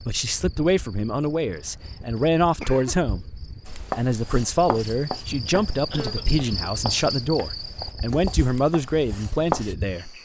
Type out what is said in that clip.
but she slipped away from him unawares and ran off towards home. And as the prince followed her, she jumped up into the pigeon house and shut the door, and went to her mother's grave and planted it there.